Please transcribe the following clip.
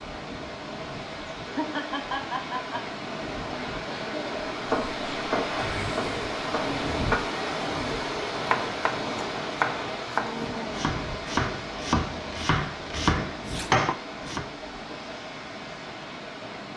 (no speech)